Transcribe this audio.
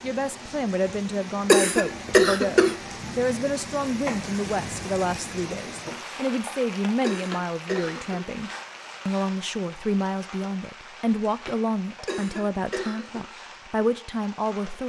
Your best plan would have been to have gone by boat to Bordeaux. There has been a strong wind from the west for the last 3 days, and it would save you many a mile of weary tramping. Along the shore 3 miles beyond it, and walked along it until about 10 o'clock, by which time all were thoroughly